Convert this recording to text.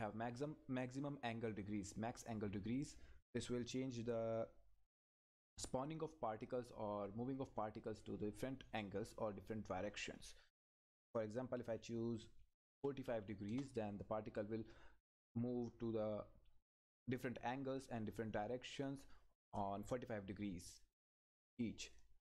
have maximum angle degrees, max angle degrees. This will change the spawning of particles or moving of particles to different angles or different directions. For example, if I choose 45 degrees, then the particle will move to the different angles and different directions on 45 degrees each.